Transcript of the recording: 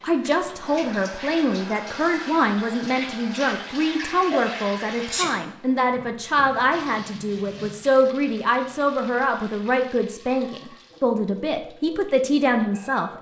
I just told her plainly that currant wine wasn't meant to be drunk 3 tumblerfuls at a time, and that if a child I had to do with was so greedy, I'd sober her up with a right good spanking. Scolded a bit. He put the tea down himself